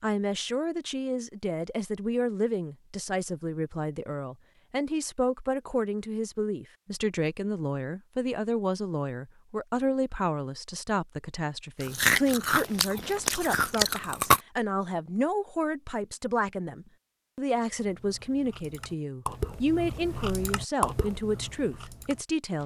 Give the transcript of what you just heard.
"I am as sure that she is dead as that we are living," decisively replied the Earl, and he spoke but according to his belief. Mr. Drake and the lawyer, for the other was a lawyer, were utterly powerless to stop the catastrophe. "Clean curtains are just put up throughout the house, and I'll have no horrid pipes to blacken them." "The accident was communicated to you. You made inquiry yourself into its truth, its details.